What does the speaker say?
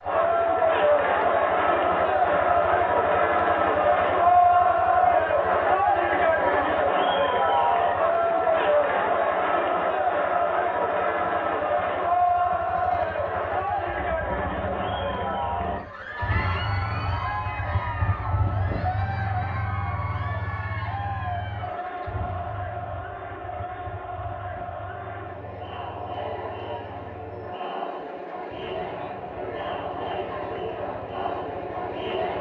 (no speech)